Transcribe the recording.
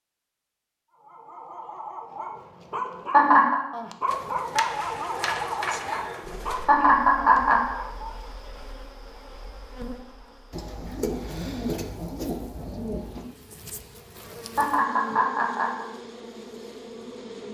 (no speech)